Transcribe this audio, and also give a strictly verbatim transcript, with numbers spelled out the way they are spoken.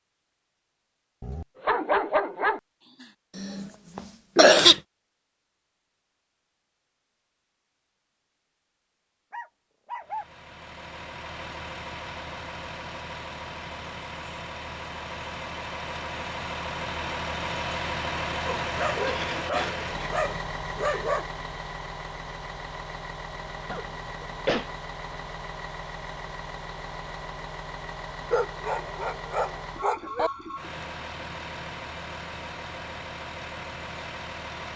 (no speech)